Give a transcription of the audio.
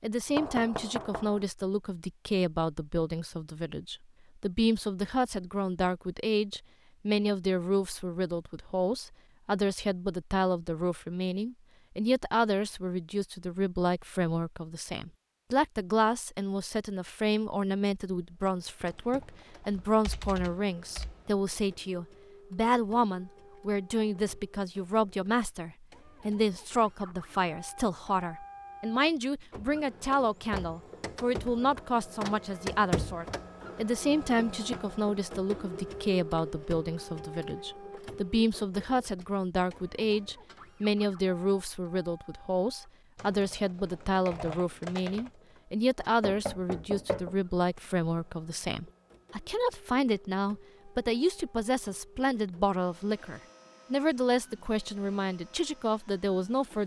At the same time, Chichikov noticed a look of decay about the buildings of the village. The beams of the huts had grown dark with age, many of their roofs were riddled with holes, others had but the tile of the roof remaining, and yet others were reduced to the rib-like framework of the same. It lacked a glass and was set in a frame ornamented with bronze fretwork and bronze corner rings. They will say to you, "Bad woman, we are doing this because you robbed your master," and then stroke up the fire, still hotter. And mind you, bring a tallow candle, for it will not cost so much as the other sort. At the same time, Chichikov noticed a look of decay about the buildings of the village. The beams of the huts had grown dark with age, many of their roofs were riddled with holes, others had but the tile of the roof remaining, and yet others were reduced to the rib-like framework of the same. "I cannot find it now, but I used to possess a splendid bottle of liquor." Nevertheless, the question reminded Chichikov that there was no further